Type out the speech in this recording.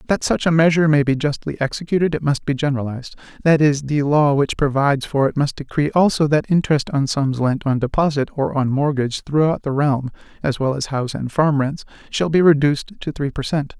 That such a measure may be justly executed, it must be generalized. That is, the law which provides for it must decree also that interest on sums lent on deposit or on mortgage throughout the realm, as well as house and farm rents, shall be reduced to 3%.